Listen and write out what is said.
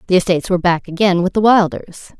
The estates were back again with the Wilders.